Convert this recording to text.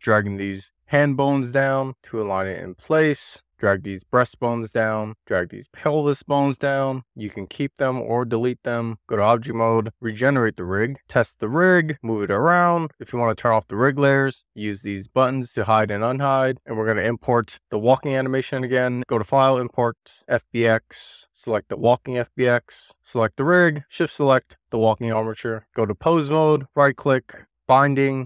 dragging these hand bones down to align it in place. Drag these breastbones down, drag these pelvis bones down. You can keep them or delete them. Go to object mode, regenerate the rig, test the rig, move it around. If you want to turn off the rig layers, use these buttons to hide and unhide. And we're going to import the walking animation again. Go to File, Import, FBX, select the walking FBX, select the rig, shift select the walking armature. Go to pose mode, right click, binding,